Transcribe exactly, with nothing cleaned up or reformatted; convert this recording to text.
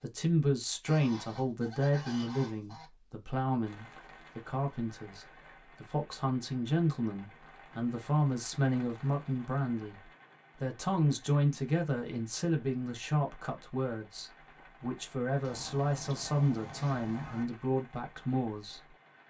The timbers strain to hold the dead and the living, the ploughmen, the carpenters, the fox-hunting gentlemen, and the farmers smelling of mutton brandy. Their tongues join together in syllabing the sharp-cut words, which forever slice asunder time and the broad-backed moors.